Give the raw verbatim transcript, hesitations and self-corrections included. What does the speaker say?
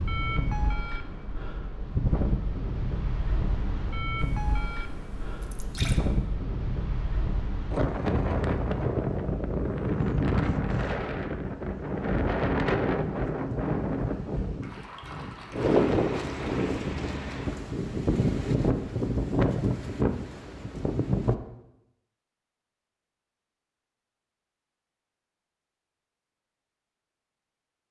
(no speech)